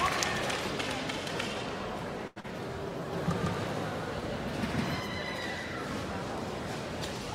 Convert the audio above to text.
(no speech)